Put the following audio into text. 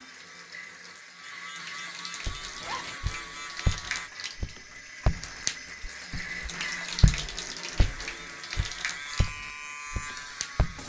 (no speech)